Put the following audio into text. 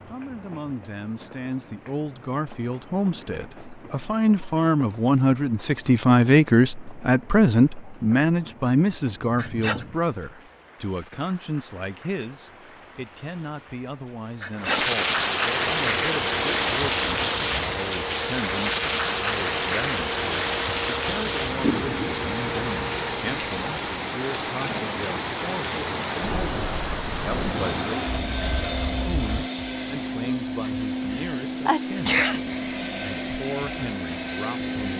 Prominent among them stands the old Garfield homestead, a fine farm of 165 acres, at present managed by Mrs. Garfield's brother. To a conscience like his, it cannot be otherwise than a claimed by his nearest of kin, and poor Henry dropped from